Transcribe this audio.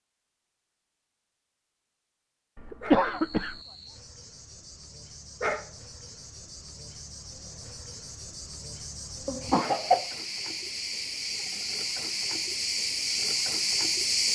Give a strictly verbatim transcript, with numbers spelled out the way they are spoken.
(no speech)